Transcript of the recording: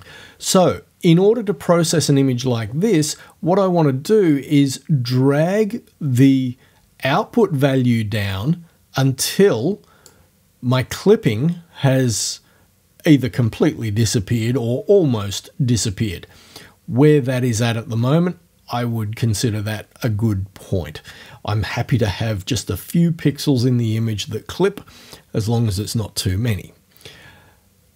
So in order to process an image like this, what I want to do is drag the output value down until my clipping has either completely disappeared or almost disappeared. Where that is at the moment, I would consider that a good point. I'm happy to have just a few pixels in the image that clip, as long as it's not too many.